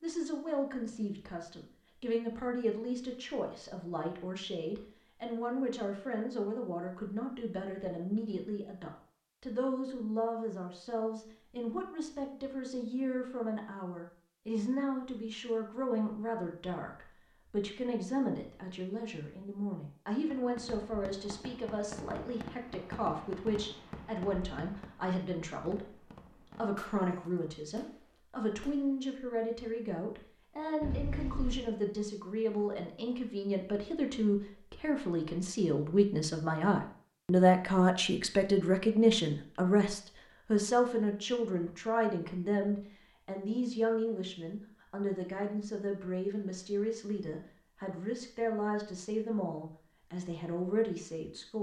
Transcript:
This is a well-conceived custom, giving the party at least a choice of light or shade, and one which our friends over the water could not do better than immediately adopt. To those who love as ourselves, in what respect differs a year from an hour? It is now, to be sure, growing rather dark, but you can examine it at your leisure in the morning. I even went so far as to speak of a slightly hectic cough with which, at one time, I had been troubled, of a chronic rheumatism, of a twinge of hereditary gout, and in conclusion of the disagreeable and inconvenient but hitherto carefully concealed weakness of my eye. Into that cot she expected recognition, arrest, herself and her children tried and condemned, and these young Englishmen, under the guidance of their brave and mysterious leader, had risked their lives to save them all, as they had already saved scores.